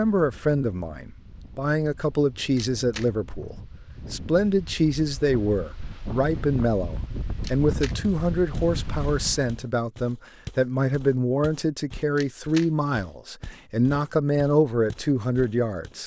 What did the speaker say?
I remember a friend of mine buying a couple of cheeses at Liverpool. Splendid cheeses they were, ripe and mellow, and with a 200 horsepower scent about them that might have been warranted to carry 3 miles and knock a man over at 200 yards.